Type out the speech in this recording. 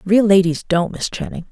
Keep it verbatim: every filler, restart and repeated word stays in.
Real ladies don't miss chatting.